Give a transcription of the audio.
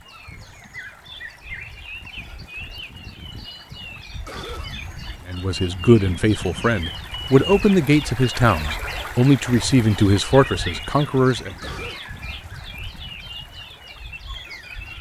and was his good and faithful friend, would open the gates of his towns, only to receive into his fortresses conquerors and